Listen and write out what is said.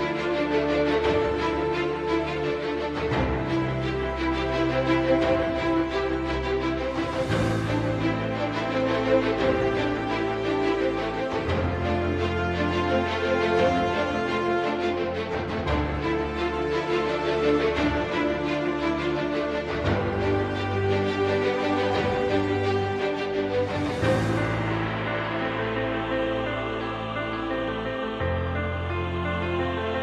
(no speech)